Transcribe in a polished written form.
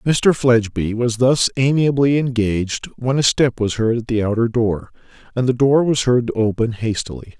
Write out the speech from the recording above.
Mr. Fledgeby was thus amiably engaged when a step was heard at the outer door, and the door was heard to open hastily.